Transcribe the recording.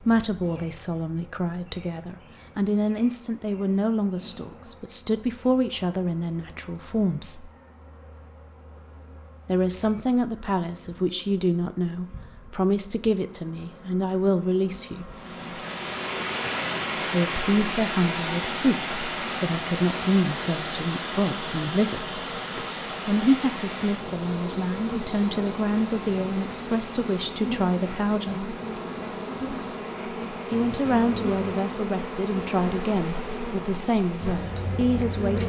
Matabor, they solemnly cried together, and in an instant they were no longer storks, but stood before each other in their natural forms. "There is something at the palace of which you do not know. Promise to give it to me, and I will release you." They appeased their hunger with fruits, for they could not bring themselves to eat frogs and lizards. When he had dismissed the learned man, he turned to the Grand Vizier and expressed a wish to try the powder. He went around to where the vessel rested and tried again, with the same result. He has waited